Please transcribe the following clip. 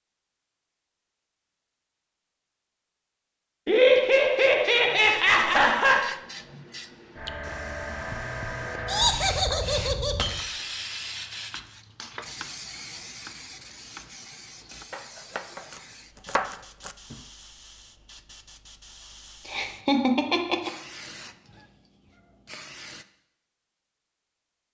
(no speech)